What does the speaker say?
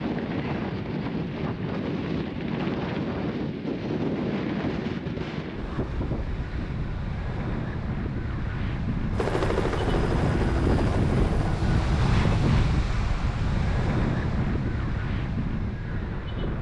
(no speech)